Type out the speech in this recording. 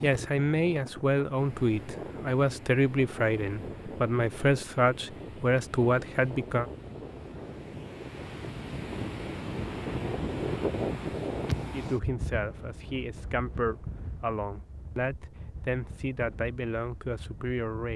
Yes, I may as well own to it. I was terribly frightened, but my first thoughts were as to what had become. He to himself as he scampered along. Let them see that I belong to a superior race.